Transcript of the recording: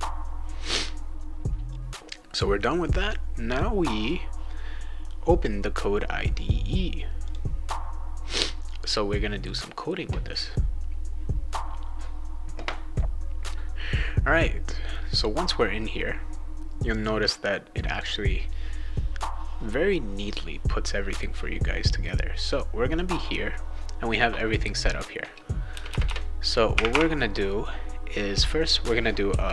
So we're done with that. Now we open the code IDE. So we're gonna do some coding with this. All right, so once we're in here, you'll notice that it actually very neatly puts everything for you guys together. So we're gonna be here and we have everything set up here. So what we're gonna do is first we're gonna do a